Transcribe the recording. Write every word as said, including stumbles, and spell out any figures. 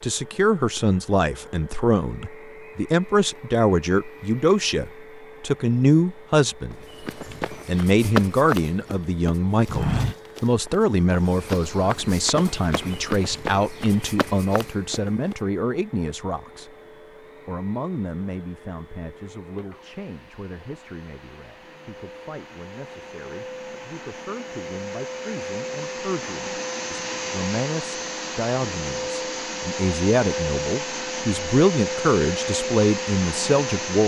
To secure her son's life and throne, the Empress Dowager Eudocia took a new husband and made him guardian of the young Michael. The most thoroughly metamorphosed rocks may sometimes be traced out into unaltered sedimentary or igneous rocks, or among them may be found patches of little change where their history may be read. He could fight when necessary, but he preferred to win by treason and perjury. Romanus Diogenes, an Asiatic noble, whose brilliant courage displayed in the Seljuk War